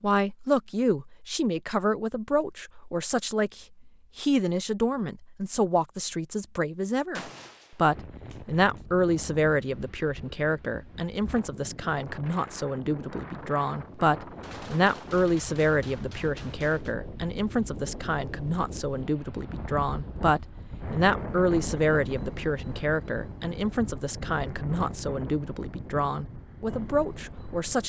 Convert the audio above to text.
Why, look you, she may cover it with a brooch, or such like heathenish adornment, and so walk the streets as brave as ever." But in that early severity of the Puritan character, an inference of this kind could not so indubitably be drawn. With a brooch, or such